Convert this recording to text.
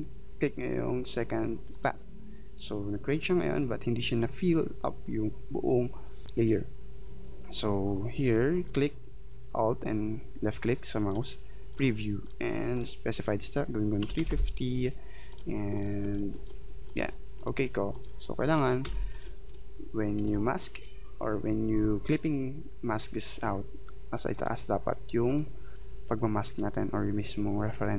pick niya yung second path. So nag-create siya ngayon but hindi siya na-fill up yung buong layer. So here, click Alt and left click sa mouse, preview, and specified start, gawin ko 350, and yeah, okay ko. So kailangan when you mask or when you clipping mask this out, nasa itaas dapat yung pagmamask natin or yung mismong reference